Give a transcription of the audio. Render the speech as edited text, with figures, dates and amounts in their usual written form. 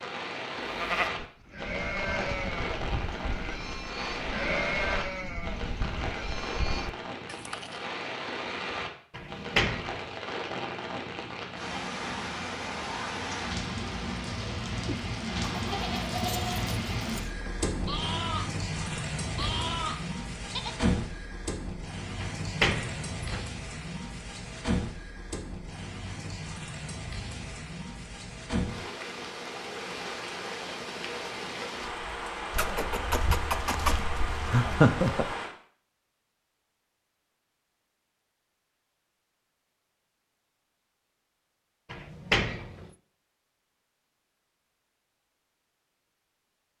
(no speech)